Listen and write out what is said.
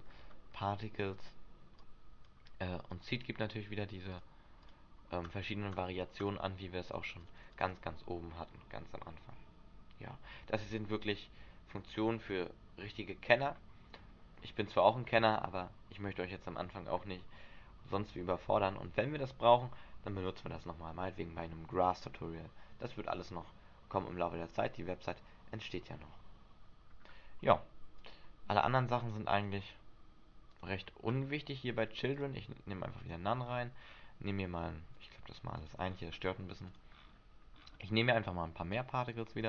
Particles. Und Seed gibt natürlich wieder diese verschiedenen Variationen an, wie wir es auch schon ganz oben hatten, ganz am Anfang. Ja, das sind wirklich Funktionen für richtige Kenner. Ich bin zwar auch ein Kenner, aber ich möchte euch jetzt am Anfang auch nicht sonst wie überfordern. Und wenn wir das brauchen, dann benutzen wir das nochmal, meinetwegen bei einem Grass-Tutorial. Das wird alles noch kommen im Laufe der Zeit. Die Website entsteht ja noch. Ja, alle anderen Sachen sind eigentlich recht unwichtig hier bei Children. Ich nehme einfach wieder None rein. Nehme mir mal, ich glaube das mal alles ein, hier stört ein bisschen. Ich nehme mir einfach mal ein paar mehr Particles wieder.